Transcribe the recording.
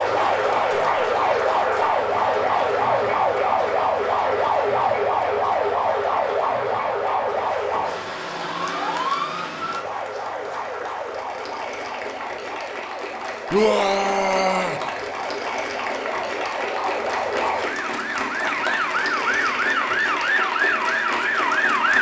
(no speech)